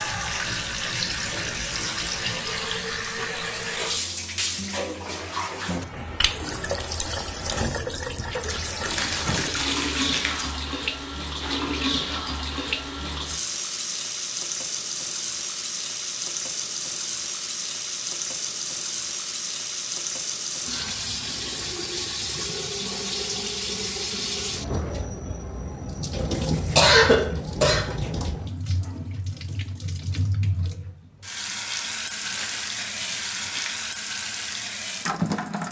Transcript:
(no speech)